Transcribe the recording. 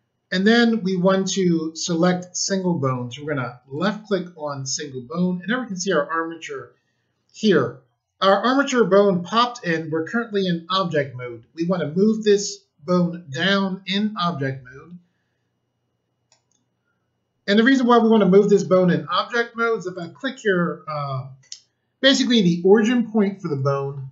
And then we want to select single bone. So we're going to left click on single bone. And now we can see our armature here. Our armature bone popped in. We're currently in object mode. We want to move this bone down in object mode. And the reason why we want to move this bone in object mode is if I click here, basically the origin point for the bone